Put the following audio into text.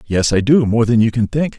Yes, I do, more than you can think.